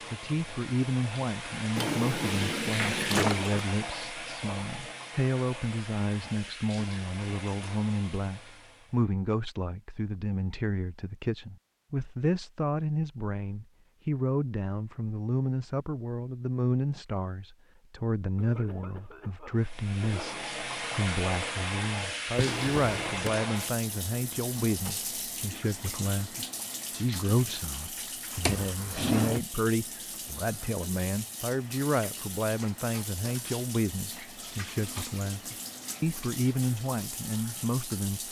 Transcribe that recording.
The teeth were even and white, and most of them flashed and his red lips smiled. Hale opened his eyes next morning on the little old woman in black, moving ghost-like through the dim interior to the kitchen. With this thought in his brain, he rode down from the luminous upper world of the moon and stars toward the nether world of drifting mists and black ravines. Heard you right, the blabbing things that hate your business. He shook with laughter. She's growed some. Yeah, she ain't pretty. Well, I'd tell her, man. Heard you right for blabbing things that hate your business. He shook with laughter. Teeth were even and white, and most of them